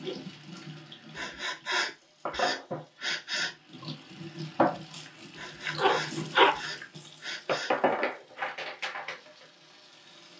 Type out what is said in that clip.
(no speech)